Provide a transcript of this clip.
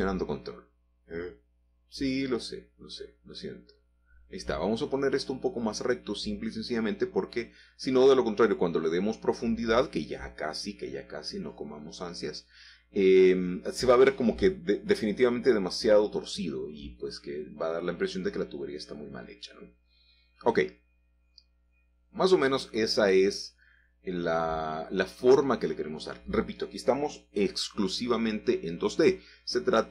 Generando control. Sí, lo sé, lo siento. Ahí está, vamos a poner esto un poco más recto, simple y sencillamente, porque si no, de lo contrario, cuando le demos profundidad, que ya casi, no comamos ansias, se va a ver como que definitivamente demasiado torcido, y pues que va a dar la impresión de que la tubería está muy mal hecha, ¿no? Ok, más o menos esa es la forma que le queremos dar. Repito, aquí estamos exclusivamente en 2D. Se trata